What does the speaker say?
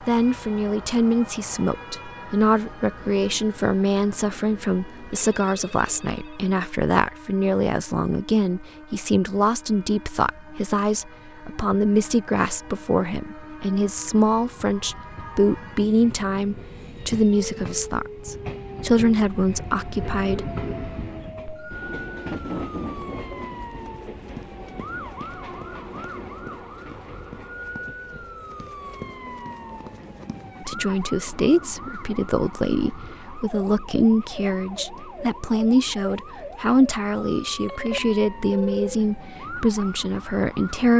Then for nearly 10 minutes he smoked, an odd recreation for a man suffering from the cigars of last night, and after that, for nearly as long again, he seemed lost in deep thought, his eyes upon the misty grass before him, and his small French boot beating time to the music of his thoughts. Children had once occupied to join 2 estates, repeated the old lady, with a look in carriage that plainly showed how entirely she appreciated the amazing presumption of her interrogator.